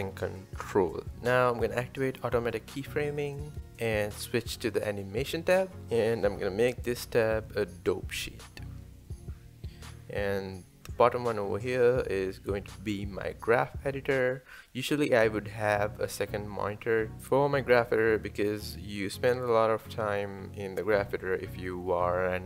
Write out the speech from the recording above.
and control. Now I'm going to activate automatic keyframing and switch to the animation tab, and I'm going to make this tab a dope sheet. And the bottom one over here is going to be my graph editor. Usually I would have a second monitor for my graph editor because you spend a lot of time in the graph editor if you are an